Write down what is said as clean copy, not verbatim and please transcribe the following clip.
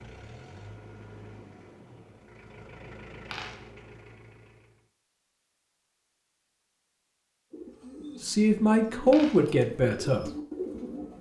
See if my code would get better.